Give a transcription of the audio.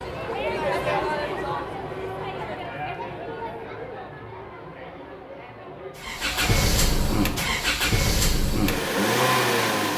(no speech)